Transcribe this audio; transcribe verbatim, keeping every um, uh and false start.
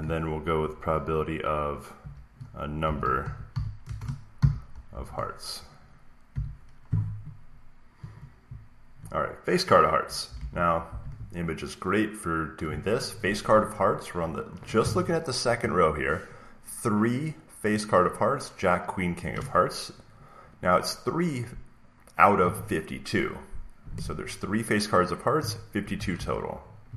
And then we'll go with probability of a number of hearts. All right, face card of hearts. Now, the image is great for doing this. Face card of hearts, we're on the, just looking at the second row here. Three face card of hearts, Jack, Queen, King of hearts. Now it's three out of fifty-two. So there's three face cards of hearts, fifty-two total.